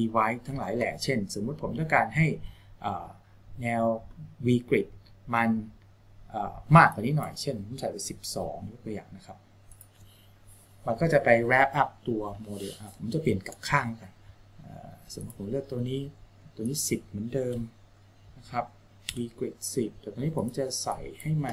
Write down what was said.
ไว้ทั้งหลายแหละเช่นสมมุติผมต้องการให้แนว v grid มันมากกว่านี้หน่อยเช่นผมใส่ไป12ยกตัวอย่างนะครับมันก็จะไป wrap up ตัวโมเดลผมจะเปลี่ยนกับข้างกันสมมติผมเลือกตัวนี้10เหมือนเดิมนะครับ v grid 10แต่ตอนนี้ผมจะใส่ให้มัน